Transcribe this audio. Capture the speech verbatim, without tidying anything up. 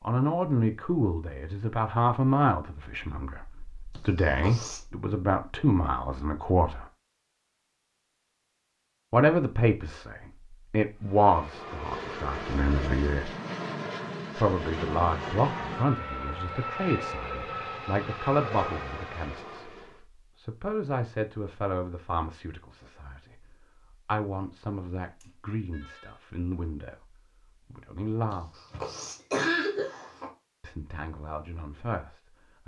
On an ordinary cool day it is about half a mile to the fishmonger. Today it was about two miles and a quarter. Whatever the papers say, it was the hottest afternoon of the year. Probably the large block in front of me was just a trade sign, like the coloured bottles of the chemists. Suppose I said to a fellow of the Pharmaceutical Society, "I want some of that green stuff in the window." He would only laugh. Entangle Algernon first,